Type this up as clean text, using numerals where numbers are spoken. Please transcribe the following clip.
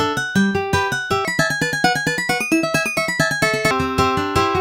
(no speech)